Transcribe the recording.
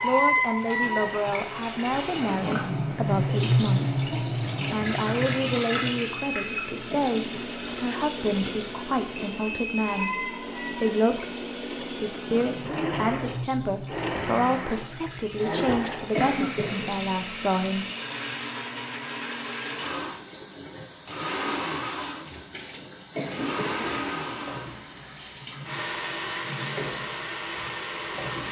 Lord and Lady Loverel have now been married above 8 months, and I will do the lady credit to say her husband is quite an altered man. His looks, his spirits, and his temper are all perceptibly changed for the better since I last saw him.